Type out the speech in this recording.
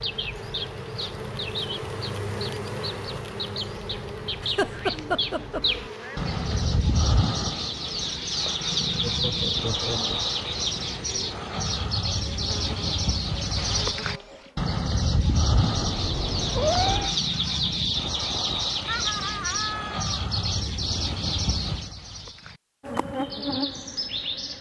(no speech)